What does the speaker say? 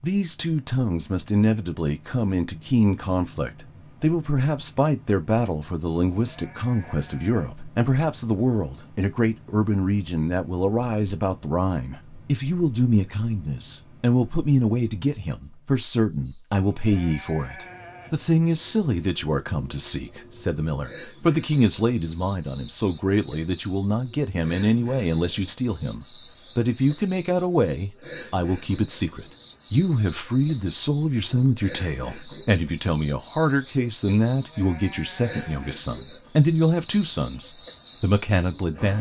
These two tongues must inevitably come into keen conflict. They will perhaps fight their battle for the linguistic conquest of Europe, and perhaps of the world, in a great urban region that will arise about the Rhine. If you will do me a kindness, and will put me in a way to get him, for certain I will pay ye for it." "The thing is silly that you are come to seek," said the miller, "for the king has laid his mind on him so greatly that you will not get him in any way unless you steal him. But if you can make out a way, I will keep it secret. You have freed the soul of your son with your tale, and if you tell me a harder case than that, you will get your second youngest son, and then you'll have 2 sons." The mechanic led back